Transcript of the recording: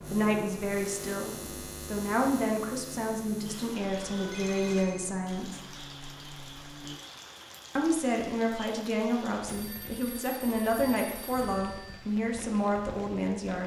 The night was very still, though now and then crisp sounds in the distant air sounded very near in silence. Tommy said, in reply to Daniel Robson, that he would step in another night before long and hear some more of the old man's yarn.